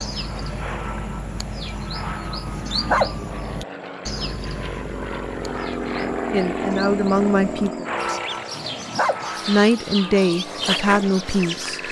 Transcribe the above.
In and out among my people. Night and day I've had no peace.